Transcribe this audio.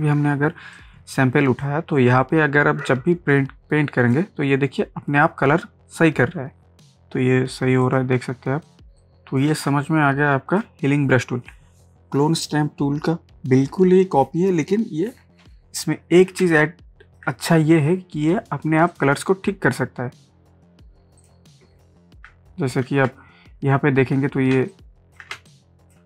हमने अगर सैंपल उठाया तो यहाँ पे अगर आप जब भी पेंट करेंगे तो ये देखिए अपने आप कलर सही कर रहा है। तो ये सही हो रहा है, देख सकते हैं आप। तो ये समझ में आ गया आपका healing brush tool. Clone stamp tool का बिल्कुल ही कॉपी है, लेकिन ये इसमें एक चीज़ ऐड अच्छा ये है कि ये अपने आप कलर्स को ठीक कर सकता है। जैसे कि आप यहाँ पे देखेंगे तो ये